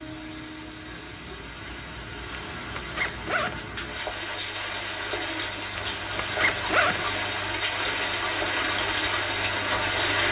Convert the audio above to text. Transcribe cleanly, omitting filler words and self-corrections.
(no speech)